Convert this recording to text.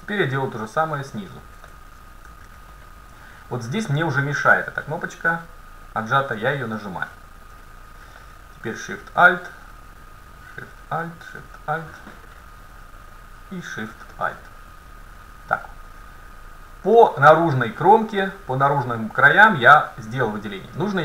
Теперь я делаю то же самое снизу. Вот здесь мне уже мешает эта кнопочка отжата, я ее нажимаю. Теперь Shift-Alt, Shift-Alt, Shift-Alt и Shift-Alt. Так. По наружной кромке, по наружным краям я сделал выделение. Нужно